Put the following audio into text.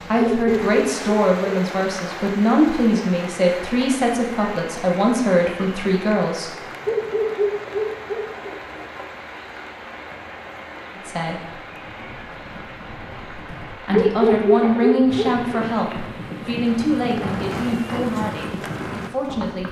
I've heard a great store of women's verses, but none pleased me save 3 sets of couplets I once heard from 3 girls. It said, and he uttered one ringing shout for help, feeling too late that he had been foolhardy. Fortunately,